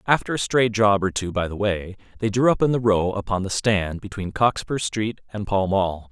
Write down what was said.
After a stray job or two by the way, they drew up in the row upon the stand between Cockspur Street and Pall Mall.